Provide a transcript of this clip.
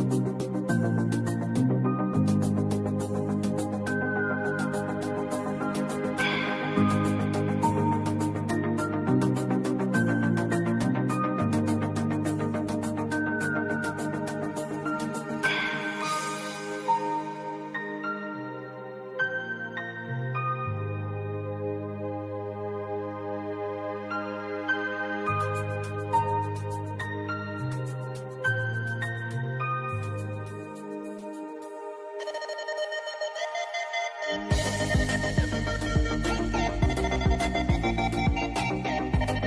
(no speech)